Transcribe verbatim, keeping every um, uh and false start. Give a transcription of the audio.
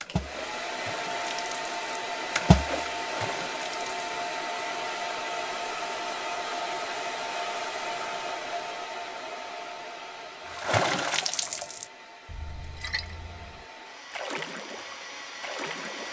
(no speech)